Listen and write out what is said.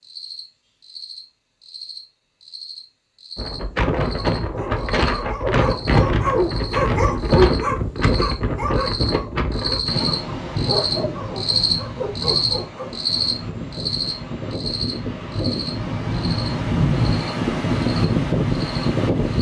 (no speech)